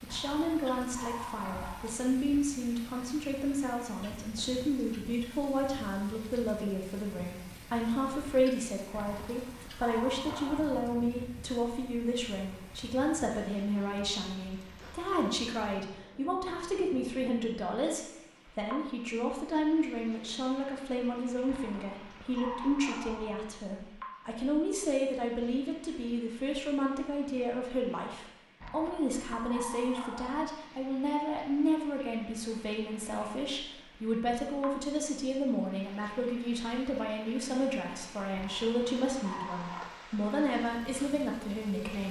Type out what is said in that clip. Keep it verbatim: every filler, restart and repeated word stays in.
It shone and glanced like fire. The sunbeams seemed to concentrate themselves on it, and certainly the beautiful white hand looked the lovelier for the ring. "I am half afraid," he said quietly, "but I wish that you would allow me to offer you this ring." She glanced up at him, her eyes shining. "Dad," she cried, "you won't have to give me three hundred dollars. Then he drew off the diamond ring that shone like a flame on his own finger. He looked entreatingly at her. "I can only say that I believe it to be the first romantic idea of her life. Only this cabin is saved for Dad. I will never, never again be so vain and selfish. You would better go over to the city in the morning, and that will give you time to buy a new summer dress, for I am sure that you must need one." More than ever is living up to her nickname.